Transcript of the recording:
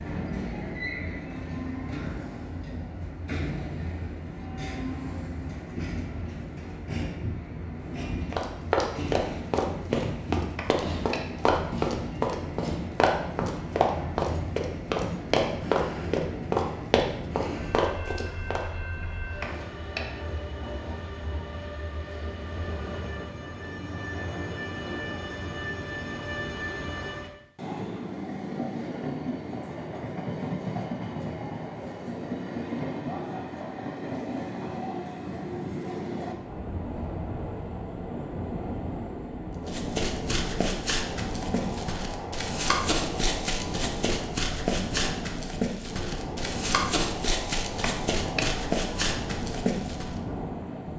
(no speech)